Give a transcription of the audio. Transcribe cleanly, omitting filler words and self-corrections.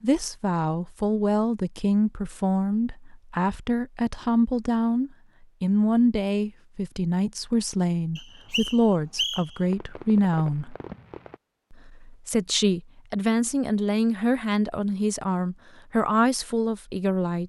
This vow full well the king performed, after at Humbledown, in one day 50 knights were slain, with lords of great renown. Said she, advancing and laying her hand on his arm, her eyes full of eager light.